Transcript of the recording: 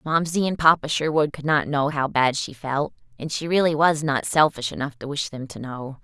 Momsy and Papa Sherwood could not know how bad she felt, and she really was not selfish enough to wish them to know.